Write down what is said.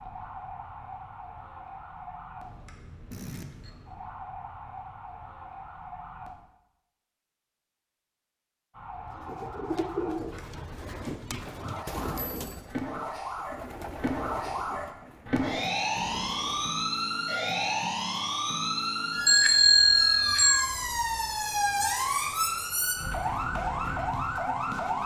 (no speech)